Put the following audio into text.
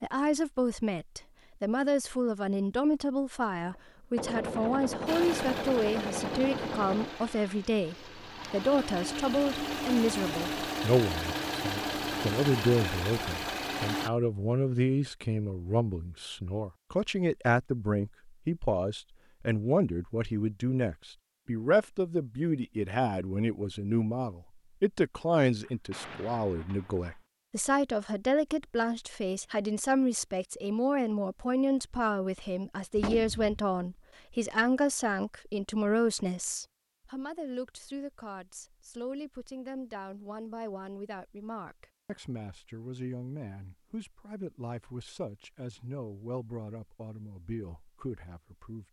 The eyes of both met, the mother's full of an indomitable fire which had for once wholly swept away her satiric calm of every day, the daughter's troubled and miserable. No one, the other doors were open, and out of one of these came a rumbling snore. Clutching it at the brink, he paused and wondered what he would do next. Bereft of the beauty it had when it was a new model, it declines into squalid neglect. The sight of her delicate blanched face had in some respects a more and more poignant power with him as the years went on. His anger sank into moroseness. Her mother looked through the cards, slowly putting them down one by one without remark. The next master was a young man whose private life was such as no well-brought-up automobile could have approved.